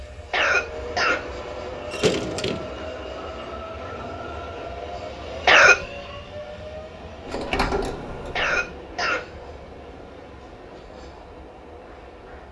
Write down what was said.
(no speech)